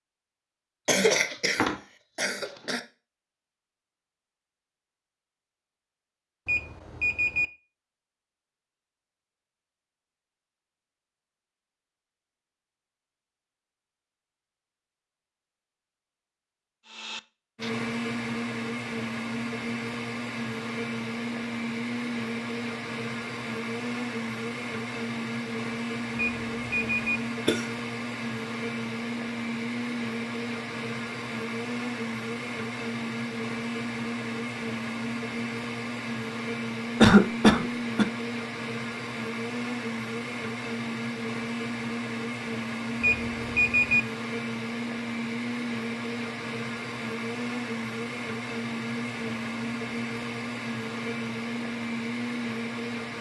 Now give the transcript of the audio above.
(no speech)